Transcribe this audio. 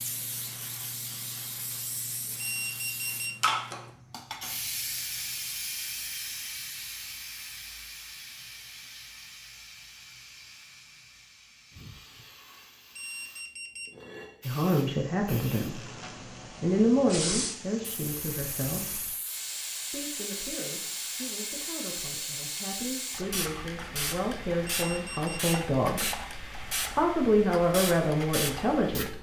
Harm should happen to them. And in the morning, says she to herself, she's the material. She was the counterpart of a happy, good-natured, and well-cared-for household dog. Possibly, however, rather more intelligent